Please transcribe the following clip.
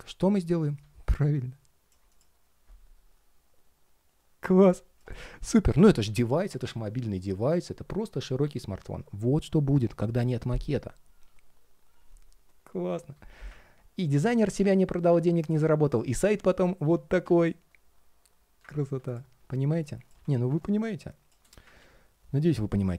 Что мы сделаем? Правильно. Класс. Супер. Ну это же девайс, это же мобильный девайс, это просто широкий смартфон. Вот что будет, когда нет макета. Классно. И дизайнер себя не продал, денег не заработал, и сайт потом вот такой. Красота. Понимаете? Не, ну вы понимаете. Надеюсь, вы понимаете.